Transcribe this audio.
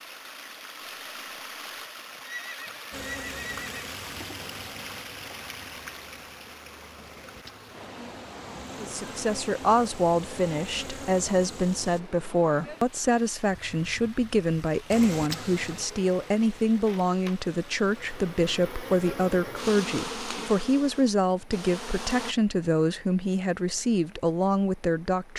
His successor Oswald finished, as has been said before. What satisfaction should be given by anyone who should steal anything belonging to the church, the bishop, or the other clergy? For he was resolved to give protection to those whom he had received along with their doctrine.